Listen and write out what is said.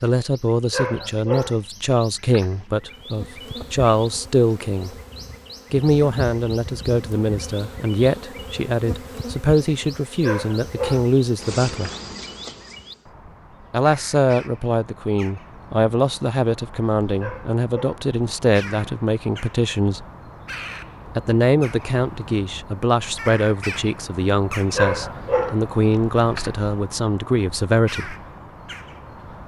The letter bore the signature not of Charles King, but of Charles still King. "Give me your hand and let us go to the minister, and yet," she added, "suppose he should refuse and that the king loses the battle." "Alas, sir," replied the queen, "I have lost the habit of commanding, and have adopted instead that of making petitions." At the name of the Count de Guiche, a blush spread over the cheeks of the young princess, and the queen glanced at her with some degree of severity.